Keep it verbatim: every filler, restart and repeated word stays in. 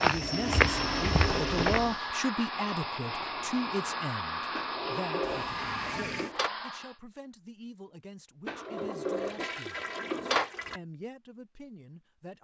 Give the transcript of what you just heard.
it is necessary that the law should be adequate to its end, that, if it be observed, it shall prevent the evil against which it is directed. I am yet of opinion that